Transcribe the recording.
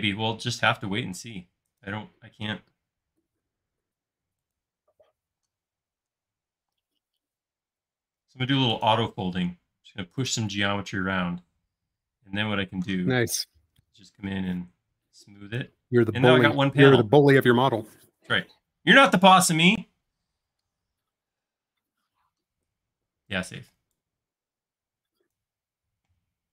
Maybe we'll just have to wait and see. I can't. So I'm gonna do a little auto folding. Just gonna push some geometry around, and then what I can do, nice, just come in and smooth it. You're the bully. Now I got one panel. You're the bully of your model. That's right. You're not the boss of me. Yeah, safe.